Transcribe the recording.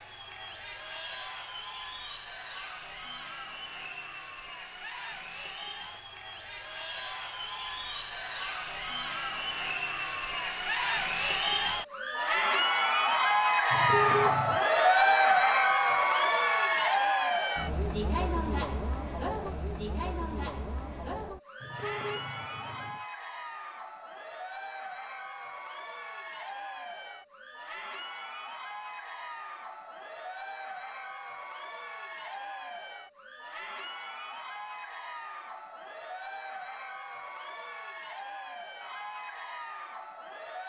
(no speech)